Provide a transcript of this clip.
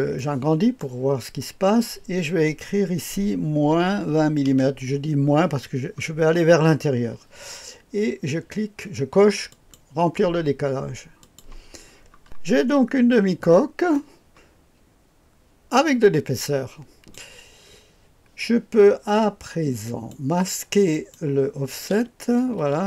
J'agrandis pour voir ce qui se passe et je vais écrire ici moins 20 mm. Je dis moins parce que je vais aller vers l'intérieur. Et je clique, je coche remplir le décalage. J'ai donc une demi-coque avec de l'épaisseur. Je peux à présent masquer le offset, voilà.